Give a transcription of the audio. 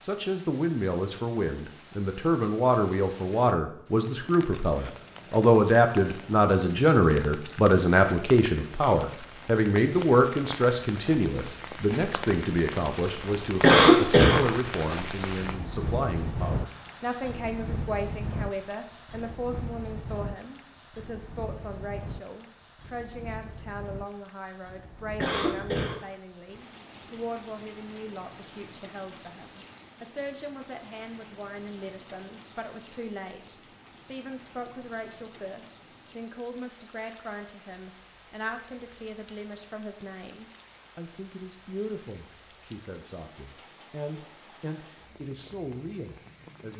Such as the windmill is for wind, and the turbine water wheel for water, was the screw propeller, although adapted not as a generator, but as an application of power. Having made the work and stress continuous, the next thing to be accomplished was to effect a similar reform in the engine supplying power. Nothing came of his waiting, however, and the fourth morning saw him, with his thoughts on Rachel, trudging out of town along the high road, bravely and uncomplainingly, toward whatever new lot the future held for him. A surgeon was at hand with wine and medicines, but it was too late. Stephen spoke with Rachel first, then called Mr. Gradgrind to him, and asked him to clear the blemish from his name. "I think it is beautiful," she said softly, and it is so real. As